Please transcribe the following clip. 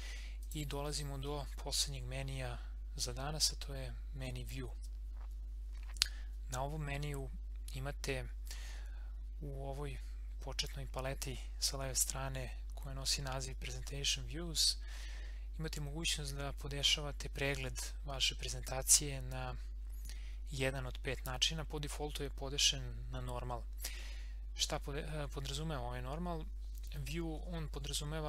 I dolazimo do posljednjeg menija za danas, a to je meni View. Na ovom meniju imate u ovoj početnoj paleti sa leve strane koja nosi naziv Presentation Views, imate mogućnost da podešavate pregled vaše prezentacije na jedan od 5 načina. Po defaultu je podešen na normal. Šta podrazumeva ovaj normal? View, on podrazumeva